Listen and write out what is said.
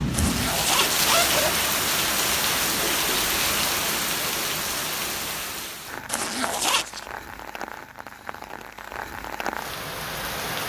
(no speech)